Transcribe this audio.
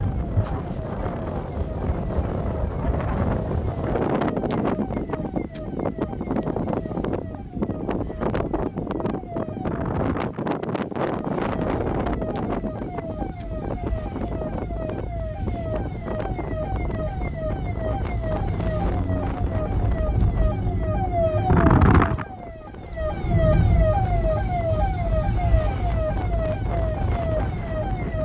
(no speech)